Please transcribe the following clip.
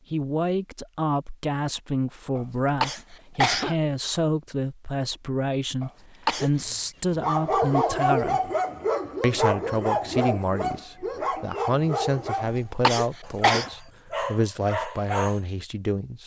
He waked up gasping for breath, his hair soaked with perspiration, and stood up in terror. Grace had trouble exceeding Marty's. That haunting sense of having put out the lights of his life by her own hasty doings.